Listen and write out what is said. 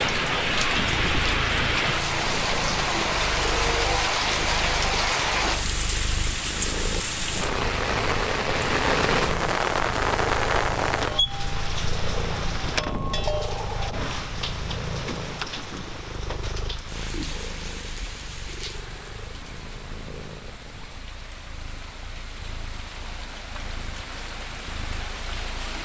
(no speech)